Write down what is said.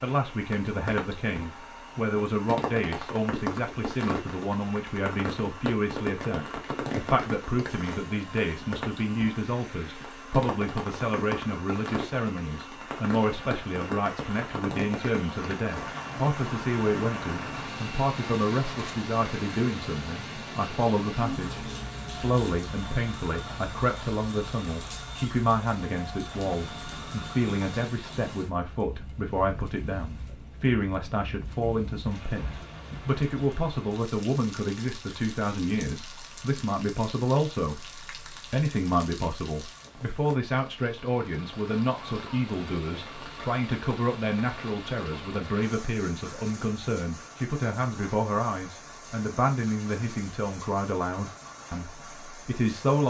At last we came to the head of the cave, where there was a rock dais almost exactly similar to the one on which we had been so furiously attacked, a fact that proved to me that these dais must have been used as altars, probably for the celebration of religious ceremonies, and more especially of rites connected with the interment of the dead. Partly to see where it went to, and partly from a restless desire to be doing something, I followed the passage. Slowly and painfully I crept along the tunnel, keeping my hand against its wall, and feeling at every step with my foot before I put it down, fearing lest I should fall into some pit. But if it were possible that a woman could exist for 2,000 years, this might be possible also. Anything might be possible. Before this outstretched audience were the knots of evildoers, trying to cover up their natural terrors with a brave appearance of unconcern. She put her hands before her eyes, and abandoning the hissing tone cried aloud, "It is so long